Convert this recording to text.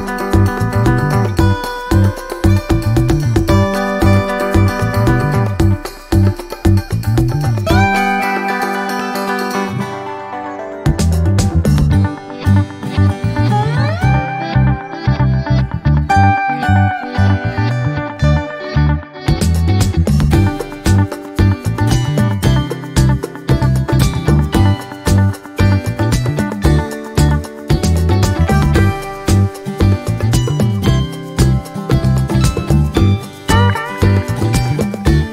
(no speech)